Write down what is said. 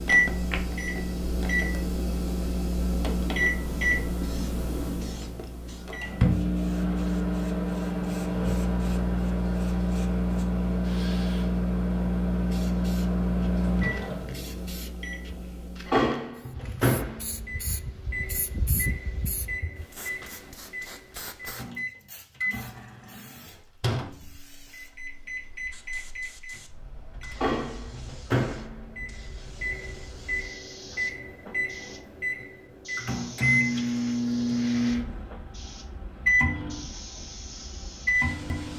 (no speech)